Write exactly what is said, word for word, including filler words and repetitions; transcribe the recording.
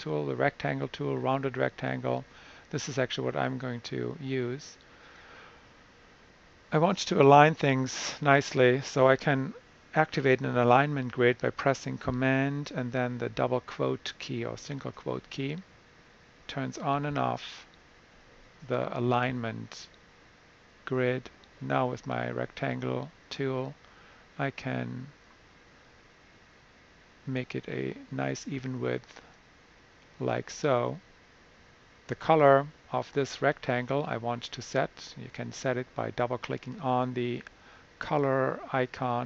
tool, the rectangle tool, rounded rectangle. This is actually what I'm going to use. I want to align things nicely, so I can activate an alignment grid by pressing Command and then the double quote key or single quote key. Turns on and off the alignment grid. Now with my rectangle tool, I can make it a nice even width like so. The color of this rectangle I want to set. You can set it by double clicking on the color icon